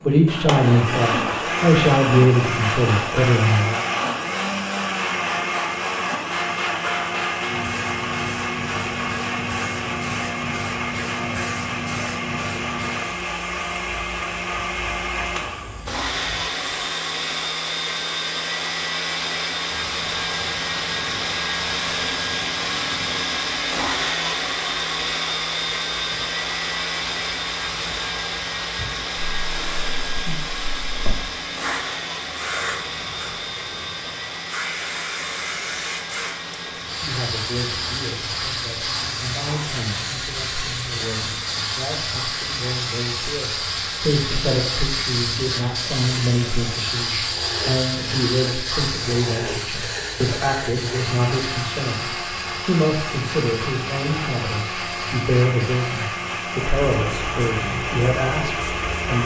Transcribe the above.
For each child is how shall I be able to control everyone? You have a great deal that combines him intellectual way. That was very good. His pathetic history did not find many parentheses, and he lived principally by fiction. His practice was not his concern. He must consider his own competence to bear the burden, the perilous burden you have asked, and